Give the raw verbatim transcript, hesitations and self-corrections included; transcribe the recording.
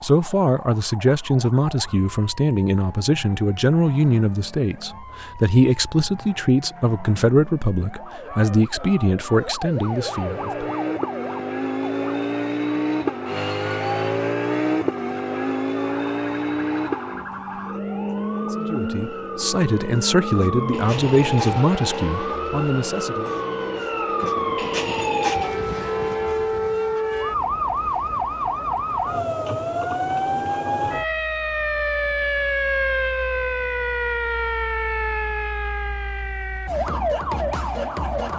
So far are the suggestions of Montesquieu from standing in opposition to a general union of the states, that he explicitly treats of a confederate republic as the expedient for extending the sphere of power. Cited and circulated the observations of Montesquieu on the necessity